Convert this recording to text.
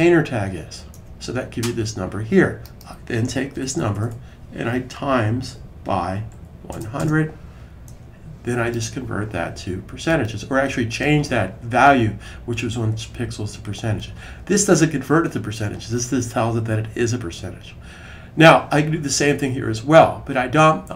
container tag is. So that gives you this number here. I then take this number and I times by 100. Then I just convert that to percentages, or actually change that value, which was 1 pixels, to percentage. This doesn't convert it to percentages. This tells it that it is a percentage. Now, I can do the same thing here as well, but I don't.